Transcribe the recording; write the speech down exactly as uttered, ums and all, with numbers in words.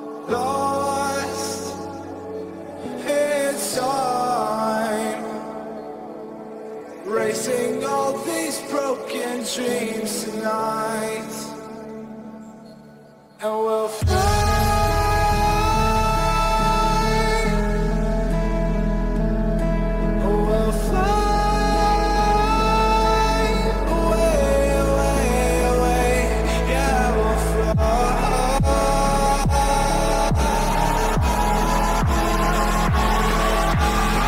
Lost in time, racing all these broken dreams tonight, and we'll fly.